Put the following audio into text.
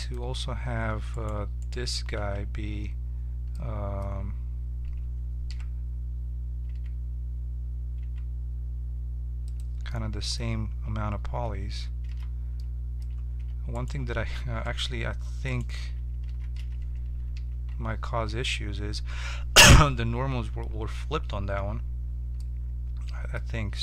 to also have this guy be kind of the same amount of polys. One thing that I think might cause issues is the normals were flipped on that one, I think.